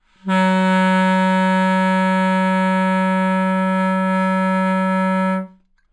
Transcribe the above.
(no speech)